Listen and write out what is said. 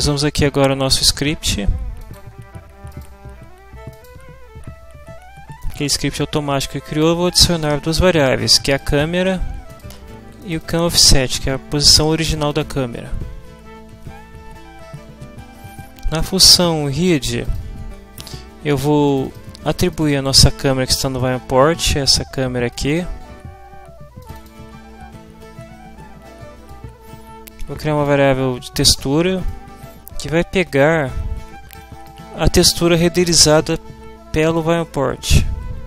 Usamos aqui agora o nosso script. Aquele script automático que criou, eu vou adicionar duas variáveis, que é a câmera e o cam offset, que é a posição original da câmera. Na função read, eu vou atribuir a nossa câmera que está no viewport, essa câmera aqui. Vou criar uma variável de textura que vai pegar a textura renderizada pelo viewport.